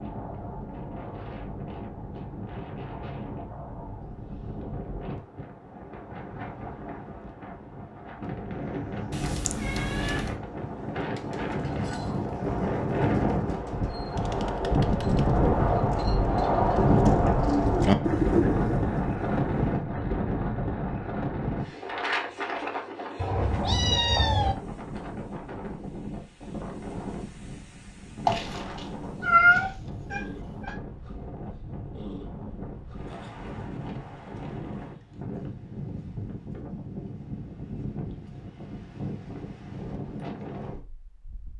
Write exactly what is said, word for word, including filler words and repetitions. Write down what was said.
(no speech)